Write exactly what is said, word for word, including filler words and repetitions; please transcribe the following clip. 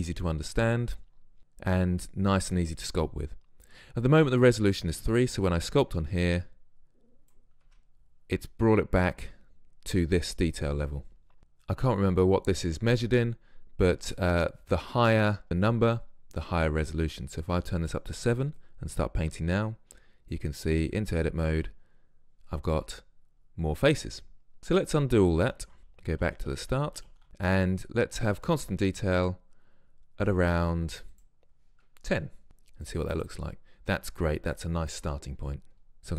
easy to understand, and nice and easy to sculpt with. At the moment the resolution is three, so when I sculpt on here, it's brought it back to this detail level. I can't remember what this is measured in, but uh, the higher the number, the higher resolution. So if I turn this up to seven and start painting now, you can see into edit mode, I've got more faces. So let's undo all that, go back to the start, and let's have constant detail at around ten and see what that looks like. That's great, that's a nice starting point. So